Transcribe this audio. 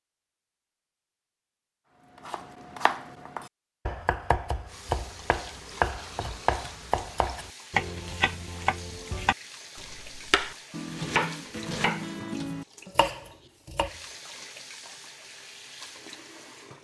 (no speech)